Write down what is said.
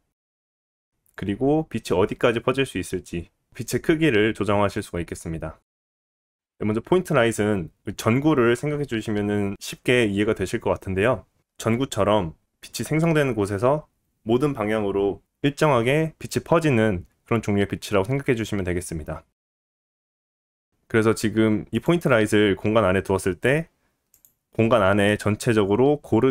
그리고 빛이 어디까지 퍼질 수 있을지 빛의 크기를 조정하실 수가 있겠습니다. 먼저 포인트 라이트는 전구를 생각해 주시면 쉽게 이해가 되실 것 같은데요. 전구처럼 빛이 생성되는 곳에서 모든 방향으로 일정하게 빛이 퍼지는 그런 종류의 빛이라고 생각해 주시면 되겠습니다. 그래서 지금 이 포인트 라이트를 공간 안에 두었을 때 공간 안에 전체적으로 고르게